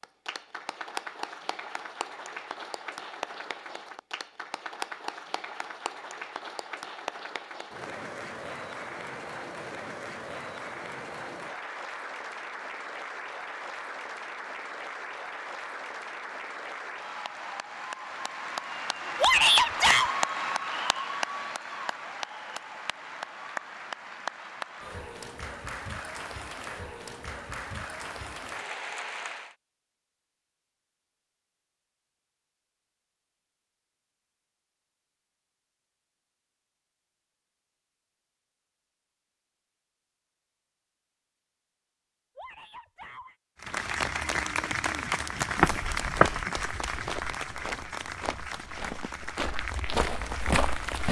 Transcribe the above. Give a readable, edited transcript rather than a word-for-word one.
(no speech)